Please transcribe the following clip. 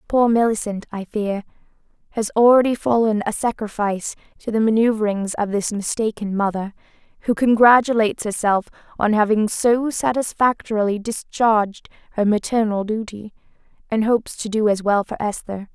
Poor Millicent, I fear, has already fallen a sacrifice to the maneuverings of this mistaken mother, who congratulates herself on having so satisfactorily discharged her maternal duty, and hopes to do as well for Esther.